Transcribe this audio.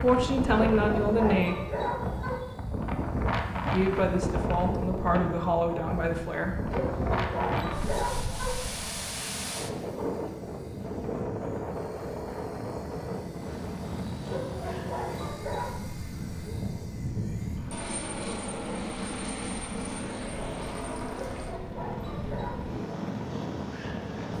Fortune-telling none the nay, aided by this default on the part of the hollow down by the flare.